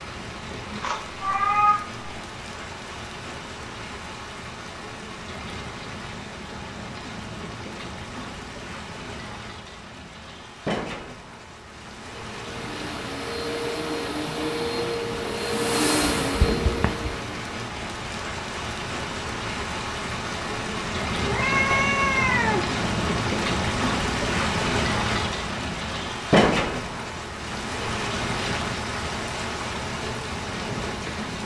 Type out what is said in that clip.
(no speech)